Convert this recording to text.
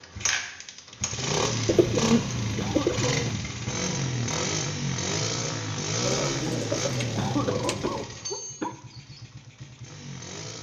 (no speech)